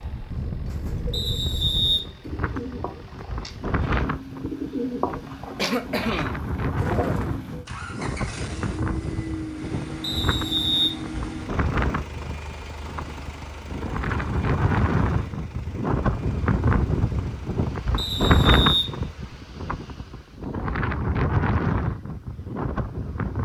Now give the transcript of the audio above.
(no speech)